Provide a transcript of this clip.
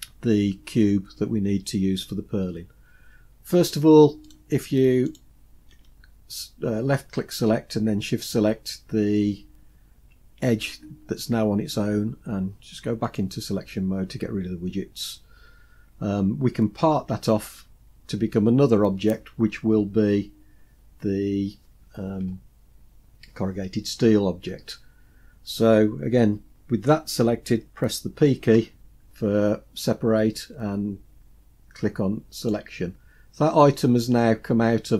the cube that we need to use for the purlin. First of all, if you left click select and then shift select the edge that's now on its own and just go back into selection mode to get rid of the widgets, we can part that off to become another object, which will be the corrugated steel object. So again, with that selected, press the P key for separate and click on selection. So that item has now come out of